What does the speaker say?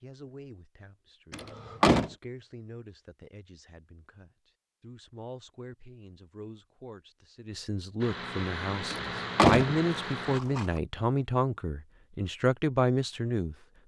He has a way with tapestry. You would scarcely notice that the edges had been cut. Through small square panes of rose quartz, the citizens looked from their houses. 5 minutes before midnight, Tommy Tonker, instructed by Mr. Newth,